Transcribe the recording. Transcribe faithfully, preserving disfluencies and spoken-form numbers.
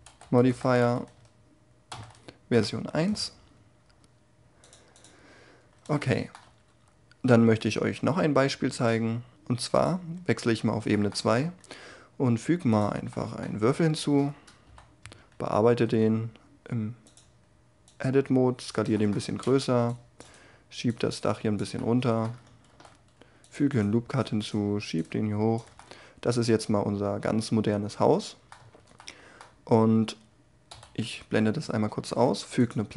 Modifier Version eins. Okay, dann möchte ich euch noch ein Beispiel zeigen. Und zwar wechsle ich mal auf Ebene zwei und füge mal einfach einen Würfel hinzu, bearbeite den im Edit-Mode, skaliere den ein bisschen größer, schiebe das Dach hier ein bisschen runter, füge einen Loop-Cut hinzu, schiebe den hier hoch. Das ist jetzt mal unser ganz modernes Haus. Und ich blende das einmal kurz aus, füge eine